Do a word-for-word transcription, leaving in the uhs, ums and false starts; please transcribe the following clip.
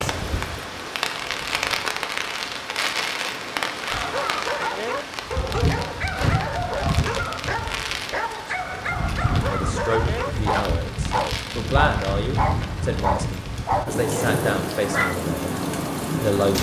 the stroke of the hour itself. You're glad, are you? Said Marston, as they sat down facing one another in a low